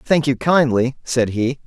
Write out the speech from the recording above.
"Thank you kindly," said he.